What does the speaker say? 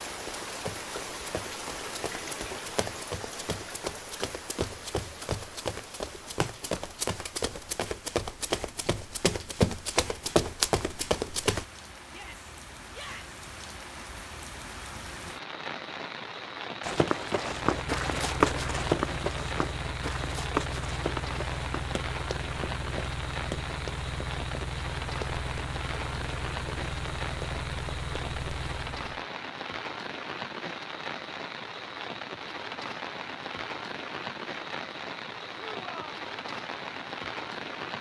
(no speech)